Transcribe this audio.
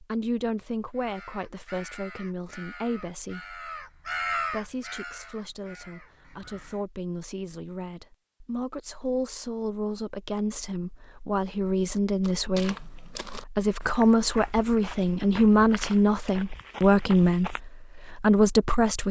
And you don't think we're quite the first folk in Milton, eh, Bessie?" Bessie's cheeks flushed a little at her thought being thus easily read. Margaret's whole soul rose up against him while he reasoned in this way, as if commerce were everything and humanity nothing, working men, and was depressed with